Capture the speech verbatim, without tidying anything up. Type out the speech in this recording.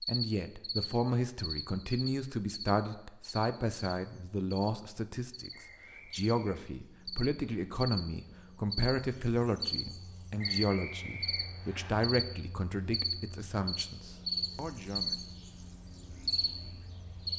And yet, the former history continues to be studied side by side with the laws of statistics, geography, political economy, comparative philology, and geology, which directly contradict its assumptions. Or German.